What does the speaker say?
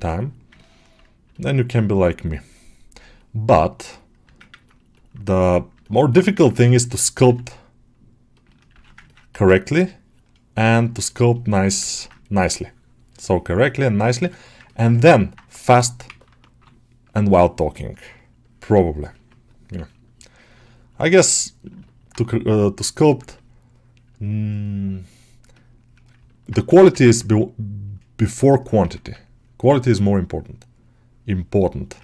time, then you can be like me. But the more difficult thing is to sculpt correctly and to sculpt nicely. So correctly and nicely, and then fast and while talking, probably. Yeah. I guess to sculpt, the quality is before quantity. Quality is more important.